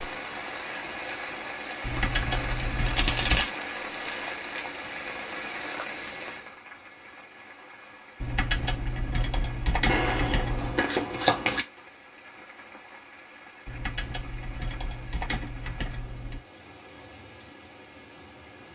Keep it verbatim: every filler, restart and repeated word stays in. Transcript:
(no speech)